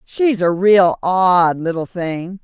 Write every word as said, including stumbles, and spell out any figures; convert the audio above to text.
She's a real odd little thing.